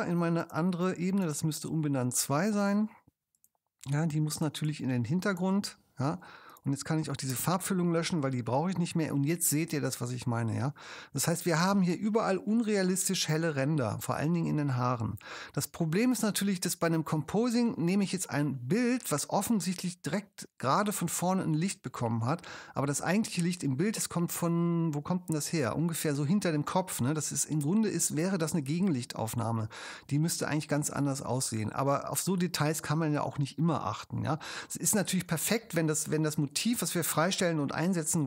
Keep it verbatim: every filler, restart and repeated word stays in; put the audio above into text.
in meine andere Ebene, das müsste unbenannt zwei sein. Ja, die muss natürlich in den Hintergrund. Ja, und jetzt kann ich auch diese Farbfüllung löschen, weil die brauche ich nicht mehr. Und jetzt seht ihr das, was ich meine. Ja, das heißt, wir haben hier überall unrealistisch helle Ränder, vor allen Dingen in den Haaren. Das Problem ist natürlich, dass bei einem Composing nehme ich jetzt ein Bild, was offensichtlich direkt gerade von vorne ein Licht bekommen hat. Aber das eigentliche Licht im Bild, das kommt von, wo kommt denn das her? Ungefähr so hinter dem Kopf. Ne? Das ist im Grunde ist, wäre das eine Gegenlichtaufnahme. Die müsste eigentlich ganz anders aussehen. Aber auf so Details kann man ja auch nicht immer achten. Ja, es ist natürlich perfekt, wenn das, wenn das Motiv, was wir freistellen und einsetzen